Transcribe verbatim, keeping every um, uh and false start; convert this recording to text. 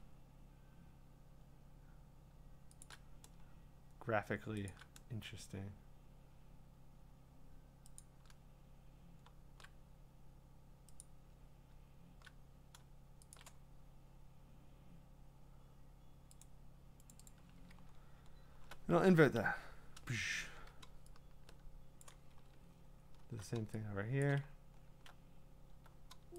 graphically interesting. And I'll invert that. Do the same thing over here.